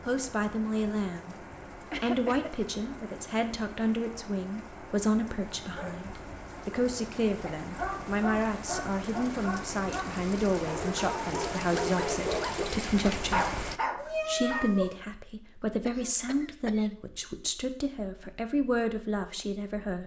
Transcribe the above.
Close by them lay a lamb, and a white pigeon, with its head tucked under its wing, was on a perch behind. "The coast is clear for them. My Marats are hidden from sight behind the doorways and shop fronts of the houses opposite," Dick conjectured. She had been made happy by the very sound of the language which stood to her for every word of love she had ever heard.